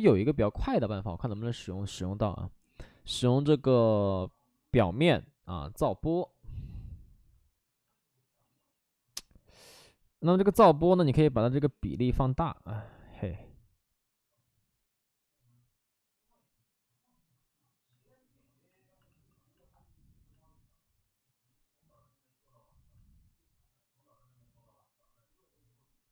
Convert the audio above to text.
有一个比较快的办法，我看能不能使用到啊，使用这个表面啊噪波。那么这个噪波呢，你可以把它这个比例放大啊，嘿。